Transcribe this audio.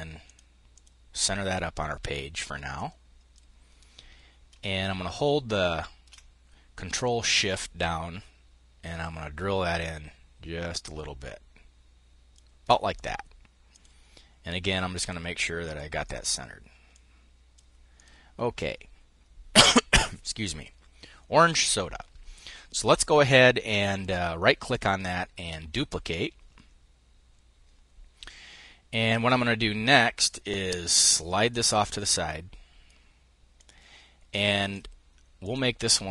center that up on our page for now. And I'm going to hold the Control Shift down, and I'm going to drill that in just a little bit, about like that. And again, I'm just going to make sure that I got that centered. Okay. Excuse me. Orange soda. So let's go ahead and right click on that and duplicate. And what I'm going to do next is slide this off to the side, and we'll make this one